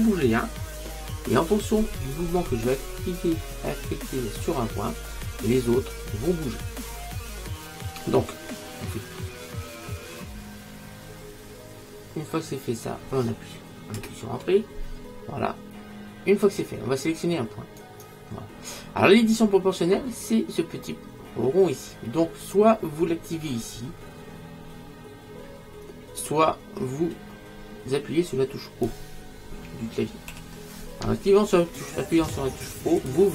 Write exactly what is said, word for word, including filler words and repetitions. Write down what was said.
ne bougez rien. Et en fonction du mouvement que je vais cliquer, effectuer sur un point, les autres vont bouger. Donc, on fait. Une fois que c'est fait ça, on appuie. On appuie sur Entrée. Voilà. Une fois que c'est fait, on va sélectionner un point. Voilà. Alors l'édition proportionnelle, c'est ce petit rond ici. Donc, soit vous l'activez ici, soit vous appuyez sur la touche O du clavier. En activant sur la touche, appuyant sur la touche O, vous